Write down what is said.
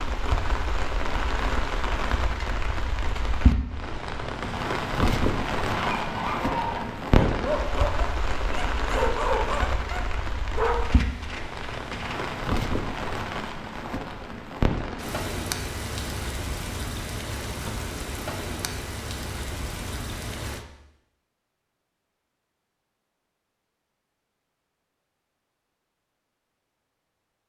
(no speech)